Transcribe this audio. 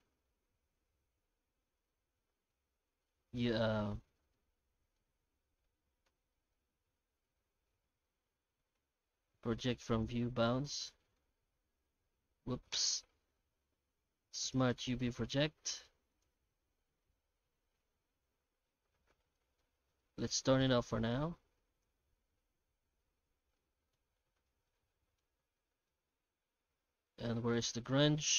Yeah. Project from view bounds. Whoops. Smart UV project. Let's turn it off for now. And where is the grunge?